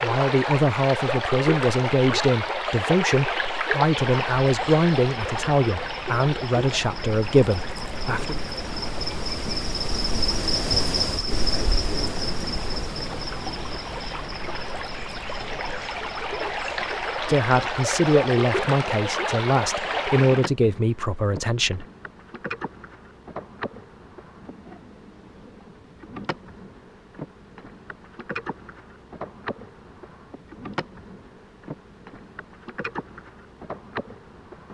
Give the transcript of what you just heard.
while the other half of the prison was engaged in devotion, I took an hour's grinding at Italia and read a chapter of Gibbon. I had considerately left my case till last in order to give me proper attention.